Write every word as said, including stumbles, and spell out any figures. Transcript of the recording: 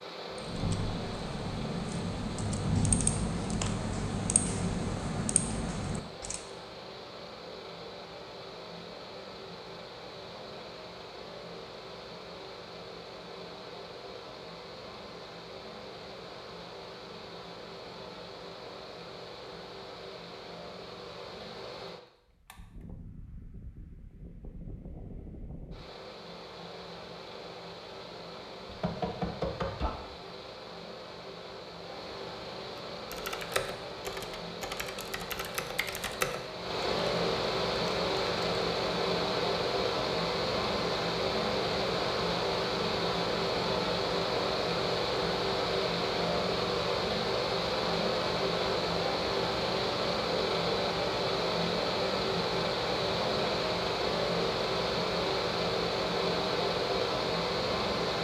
(no speech)